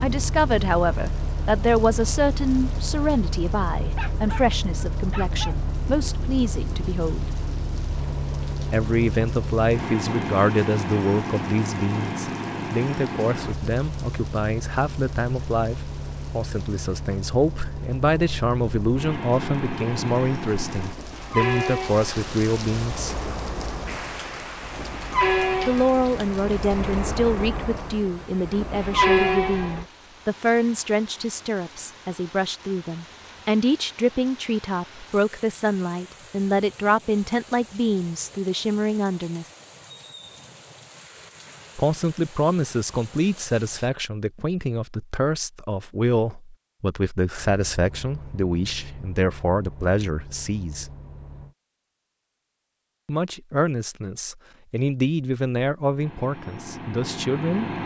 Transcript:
I discovered, however, that there was a certain serenity of eye and freshness of complexion most pleasing to behold. Every event of life is regarded as the work of these beings. The intercourse with them occupies half the time of life, constantly sustains hope, and by the charm of illusion often becomes more interesting than intercourse with real beings. The laurel and rhododendron still reeked with dew in the deep ever-shaded ravine. The ferns drenched his stirrups as he brushed through them, and each dripping treetop broke the sunlight and let it drop in tent-like beams through the shimmering underneath. Constantly promises complete satisfaction, the quenching of the thirst of will, but with the satisfaction, the wish, and therefore the pleasure cease. Much earnestness, and indeed with an air of importance. Thus children